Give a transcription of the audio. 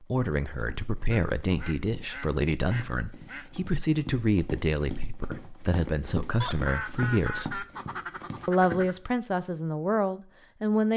Ordering her to prepare a dainty dish for Lady Dunfern, he proceeded to read the daily paper that had been so customary for years. The loveliest princesses in the world, and when they